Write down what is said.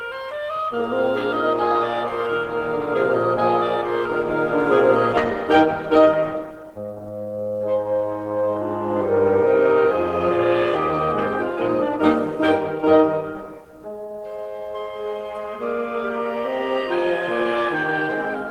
(no speech)